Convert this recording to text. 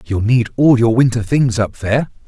You'll need all your winter things up there.